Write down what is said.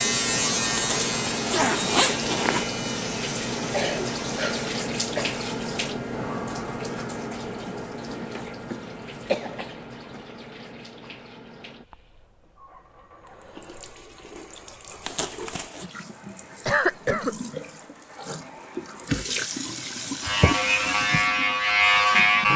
(no speech)